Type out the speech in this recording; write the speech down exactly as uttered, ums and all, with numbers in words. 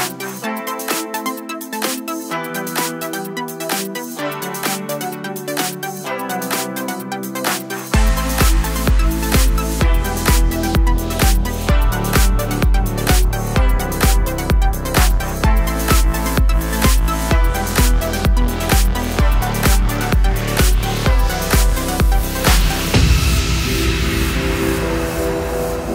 (no speech)